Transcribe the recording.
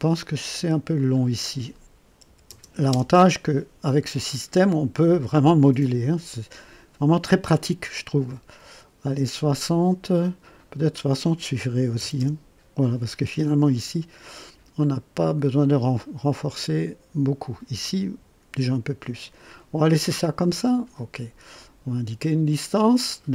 pense que c'est un peu long ici. L'avantage qu'avec ce système, on peut vraiment moduler. Hein. C'est vraiment très pratique, je trouve. Allez, 60, peut-être 60 suffirait aussi. Hein. Voilà, parce que finalement ici, on n'a pas besoin de renforcer beaucoup. Ici, déjà un peu plus. On va laisser ça comme ça. Ok. On va indiquer une distance.